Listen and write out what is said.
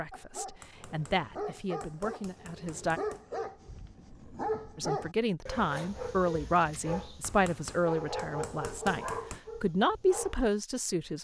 breakfast, and that, if he had been working out his diet and forgetting the time, early rising, in spite of his early retirement last night, could not be supposed to suit his